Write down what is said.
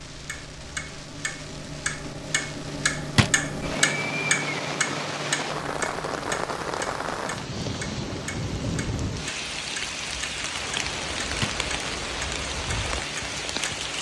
(no speech)